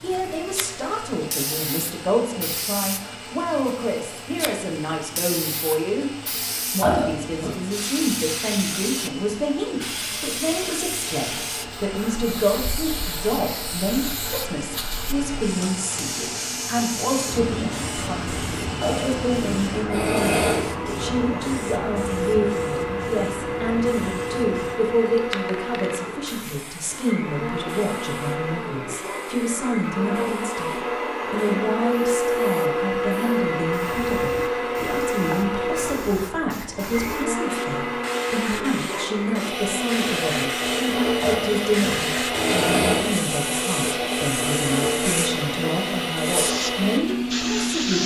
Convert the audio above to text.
Here they were startled to hear Mr. Goldsmith cry, "Well, Chris, here are some nice bones for you." One of these visitors assumed that Friend's greeting was for him, but then it was explained that Mr. Goldsmith's dog, named Christmas, was being seated and was to be hungry. Chewed 2 yards in wind, yes, and a night too, before Victor recovered sufficiently to scheme and put a watch upon her movements. She was silent in an instant, with a wide stare apprehending the incredible, the utterly impossible fact of his presence there. In fact, she knelt beside the woman, who had Victor's dinner, and the heart, when he was in a position to offer her what made it possibly